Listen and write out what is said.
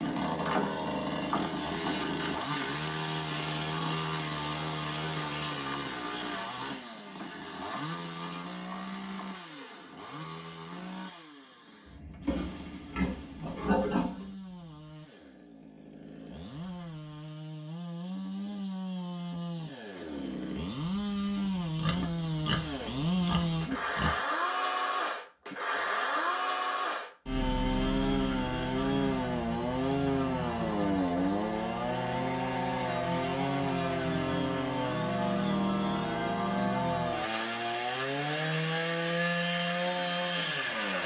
(no speech)